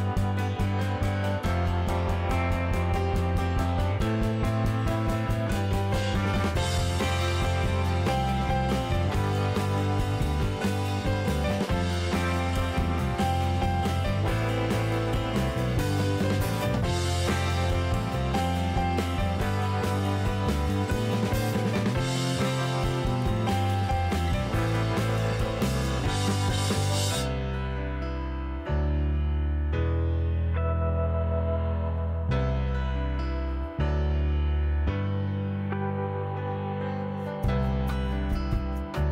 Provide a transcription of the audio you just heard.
(no speech)